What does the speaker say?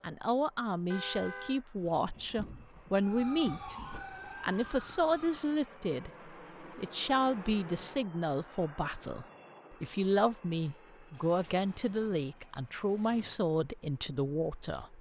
and our armies shall keep watch when we meet. And if a sword is lifted, it shall be the signal for battle. If you love me, go again to the lake and throw my sword into the water.